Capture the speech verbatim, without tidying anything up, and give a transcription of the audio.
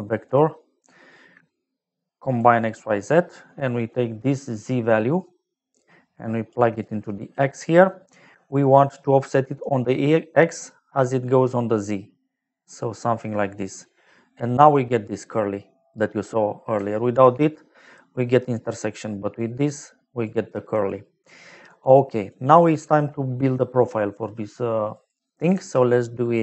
vector combine x, y, z, and we take this z value and we plug it into the x here. We want to offset it on the x as it goes on the z, so something like this. And now we get this curly that you saw earlier. Without it we get intersection, but with this we get the curly. Okay, now it's time to build a profile for this uh, thing, so let's do it.